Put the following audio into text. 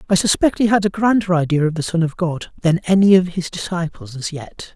I suspect he had a grander idea of the Son of God than any of his disciples as yet.